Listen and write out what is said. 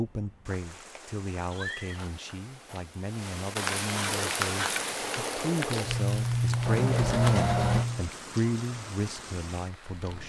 hope and pray till the hour came when she, like many another woman in those days, could prove herself as brave as anyone and freely risk her life for those